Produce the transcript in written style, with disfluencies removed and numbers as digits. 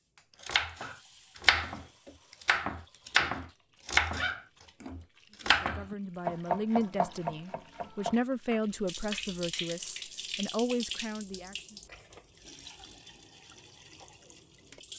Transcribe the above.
Were governed by a malignant destiny, which never failed to oppress the virtuous, and always crowned the actions.